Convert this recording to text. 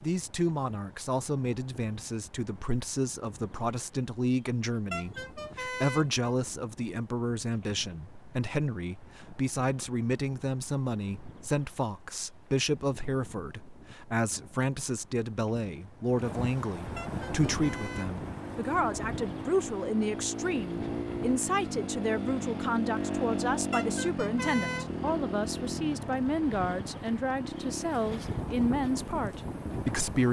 These two monarchs also made advances to the princes of the Protestant League in Germany, ever jealous of the emperor's ambition, and Henry, besides remitting them some money, sent Fox, Bishop of Hereford, as Francis did Belay, Lord of Langley, to treat with them. The guards acted brutal in the extreme, incited to their brutal conduct towards us by the superintendent. All of us were seized by men guards and dragged to cells in men's part.